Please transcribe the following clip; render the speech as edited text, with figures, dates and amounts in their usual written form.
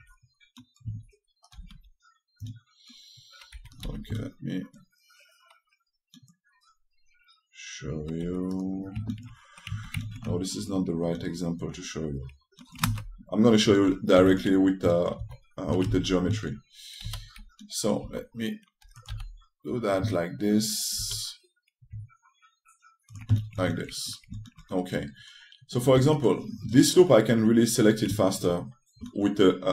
Okay, let me show you. Oh, this is not the right example to show you. I'm going to show you directly with the geometry. So let me do that like this, like this. Okay. So for example, this loop I can really select it faster with the